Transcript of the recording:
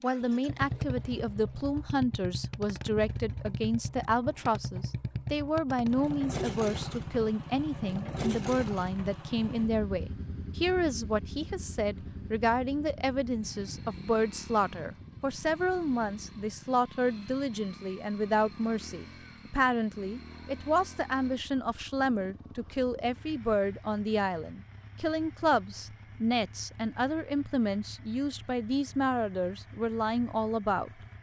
While the main activity of the plume hunters was directed against the albatrosses, they were by no means averse to killing anything in the bird line that came in their way. Here is what he has said regarding the evidences of bird slaughter: "For several months they slaughtered diligently and without mercy. Apparently it was the ambition of Schlemmer to kill every bird on the island. Killing clubs, nets, and other implements used by these marauders were lying all about.